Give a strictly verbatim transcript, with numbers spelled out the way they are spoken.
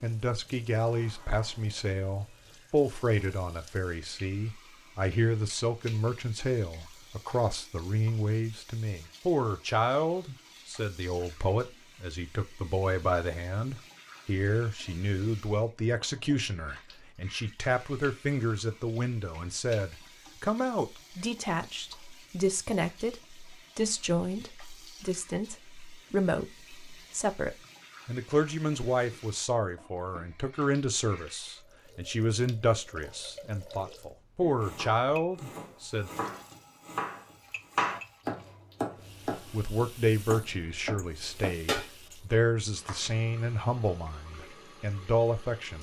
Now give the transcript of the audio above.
and dusky galleys past me sail, full freighted on a fairy sea. I hear the silken merchants hail across the ringing waves to me. "Poor child," said the old poet, as he took the boy by the hand. Here, she knew, dwelt the executioner, and she tapped with her fingers at the window and said, "Come out." Detached, disconnected, disjoined, distant, remote, separate. And the clergyman's wife was sorry for her and took her into service, and she was industrious and thoughtful. "Poor child," said, with workday virtues surely stayed. Theirs is the sane and humble mind, and dull affection